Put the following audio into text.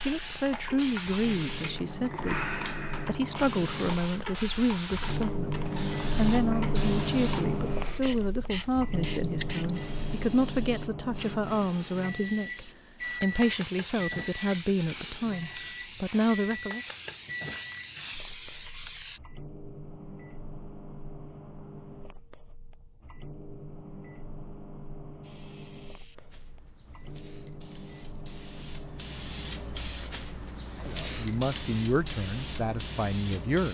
He looked so truly grieved as she said this, that he struggled for a moment with his real disappointment, and then answered more cheerfully, but still with a little hardness in his tone. He could not forget the touch of her arms around his neck, impatiently felt as it had been at the time, but now the recollection... You must in your turn satisfy me of yours.